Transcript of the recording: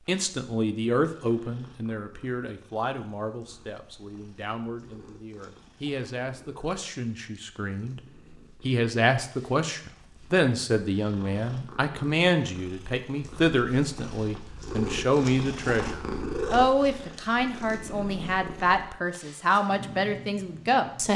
Instantly the earth opened, and there appeared a flight of marble steps leading downward into the earth. "He has asked the question," she screamed. "He has asked the question." "Then," said the young man, "I command you to take me thither instantly and show me the treasure." "Oh, if the kind hearts only had fat purses, how much better things would go."